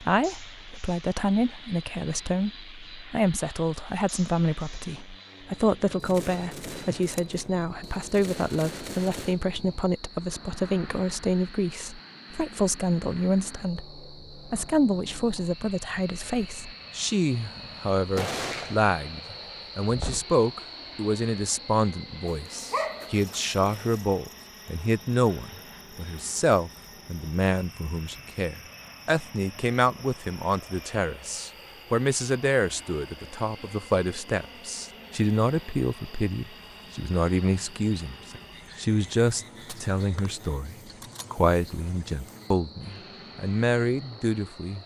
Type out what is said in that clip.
"Aye," replied D'Artagnan, in a careless tone. "I am settled. I had some family property." I thought little Colbert, as you said just now, had passed over that love and left the impression upon it of a spot of ink or a stain of grease. Frightful scandal, you understand. A scandal which forces a brother to hide his face. She, however, lagged, and when she spoke, it was in a despondent voice. He had shot her bolt, and hit no one but herself and the man for whom she cared. Ethne came out with him onto the terrace, where Mrs. Adair stood at the top of the flight of steps. She did not appeal for pity. She was not even excusing herself. She was just telling her story, quietly and gently. Told me, and married dutifully